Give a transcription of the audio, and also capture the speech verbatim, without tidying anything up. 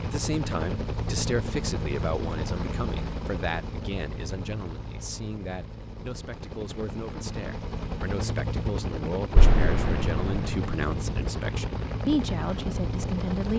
At the same time, to stare fixedly about one is unbecoming, for that, again, is ungentlemanly, seeing that no spectacle is worth an open stare. Are no spectacles in the world which merit for a gentleman too pronounced an inspection? Me, child, she said discontentedly.